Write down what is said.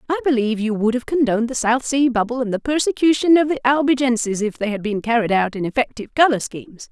I believe you would have condoned the South Sea Bubble and the persecution of the Albigenses if they had been carried out in effective colour schemes.